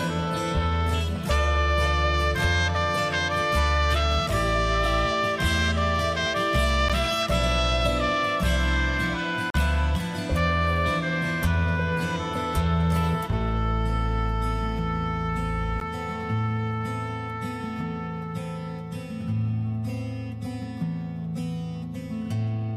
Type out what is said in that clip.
(no speech)